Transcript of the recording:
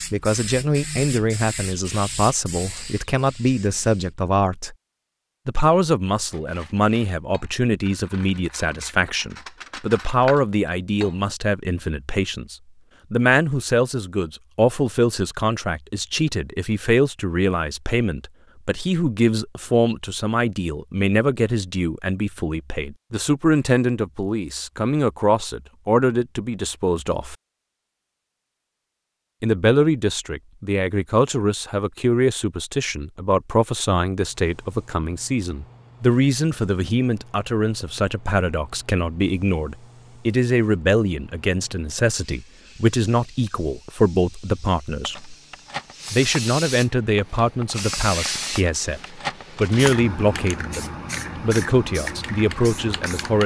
Because a genuine enduring happiness is not possible, it cannot be the subject of art. The powers of muscle and of money have opportunities of immediate satisfaction, but the power of the ideal must have infinite patience. The man who sells his goods or fulfills his contract is cheated if he fails to realize payment, but he who gives form to some ideal may never get his due and be fully paid. The superintendent of police, coming across it, ordered it to be disposed of. In the Bellary district, the agriculturists have a curious superstition about prophesying the state of a coming season. The reason for the vehement utterance of such a paradox cannot be ignored. It is a rebellion against a necessity, which is not equal for both the partners. They should not have entered the apartments of the palace, he has said, but merely blockaded them. But the courtyards, the approaches and the corridors